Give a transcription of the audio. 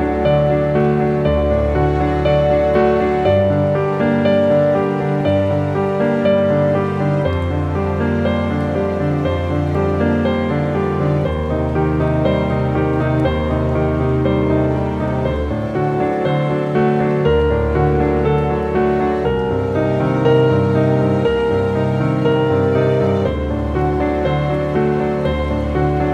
(no speech)